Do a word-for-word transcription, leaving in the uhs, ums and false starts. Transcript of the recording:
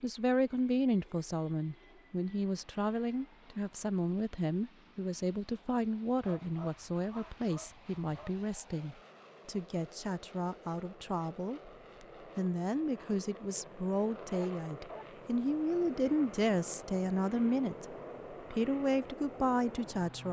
It was very convenient for Solomon, when he was traveling, to have someone with him who was able to find water in whatsoever place he might be resting, to get Shethra out of trouble. And then because it was broad daylight, and he really didn't dare stay another minute, Peter waved goodbye to Shethra